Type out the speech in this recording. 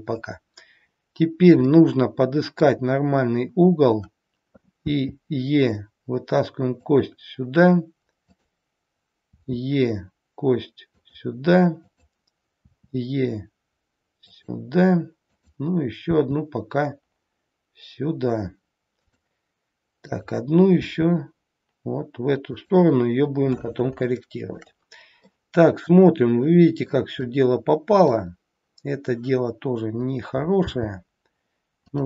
пока. Теперь нужно подыскать нормальный угол. И Е вытаскиваем кость сюда. Е кость сюда. Е сюда. Ну, еще одну пока сюда. Так, одну еще вот в эту сторону. Ее будем потом корректировать. Так, смотрим. Вы видите, как все дело попало. Это дело тоже нехорошее.